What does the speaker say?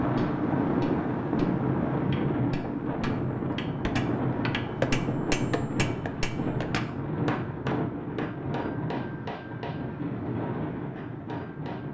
(no speech)